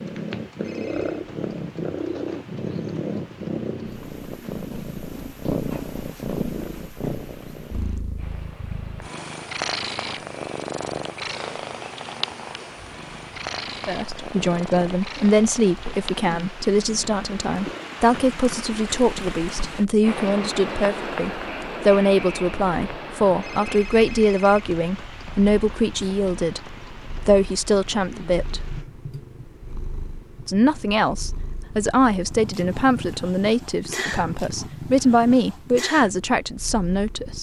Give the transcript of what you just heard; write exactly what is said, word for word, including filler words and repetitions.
First, we join Bourbon, and then sleep, if we can, till it is starting time. Thalcave positively talked to the beast, and Thayuka understood perfectly, though unable to reply, for, after a great deal of arguing, the noble creature yielded, though he still champed the bit. It's nothing else, as I have stated in a pamphlet on the natives of the Pampas, written by me, which has attracted some notice.